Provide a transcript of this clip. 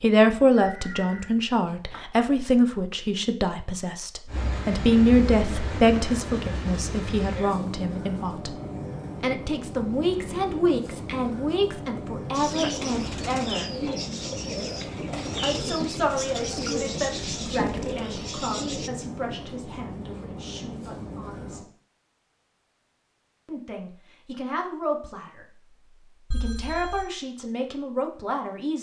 He therefore left to John Trenchard everything of which he should die possessed, and being near death, begged his forgiveness if he had wronged him in aught. And it takes them weeks and weeks and weeks and forever and ever. I'm so sorry I scooted that raggedy Andy cried as he brushed his hand over his shoe button eyes. Thing, he can have a rope ladder. We can tear up our sheets and make him a rope ladder easily.